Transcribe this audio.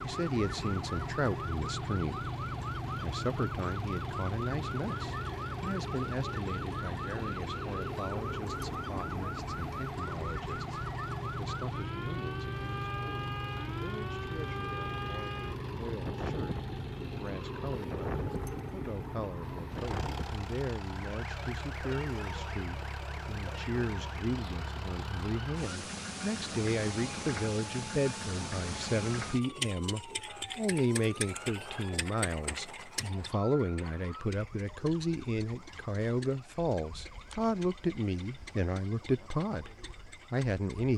He said he had seen some trout in the stream. By supper time, he had caught a nice mess. It has been estimated by various ornithologists, botanists, and entomologists that the stuff is millions of years old. The village treasury on a shirt, brass colored although color more coat. And there we marched to Superior Street, and the cheers greeted us on every hand. Next day I reached the village of Bedford by 7 p.m., only making 13 miles. And the following night I put up at a cozy inn at Cuyahoga Falls. Pod looked at me, and I looked at Pod. I hadn't any